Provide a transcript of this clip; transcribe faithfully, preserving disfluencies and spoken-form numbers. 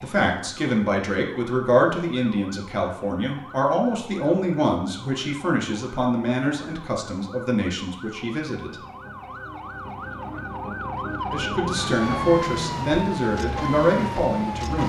The facts given by Drake with regard to the Indians of California are almost the only ones which he furnishes upon the manners and customs of the nations which he visited. Fish could discern the fortress, then deserted and already falling into ruin.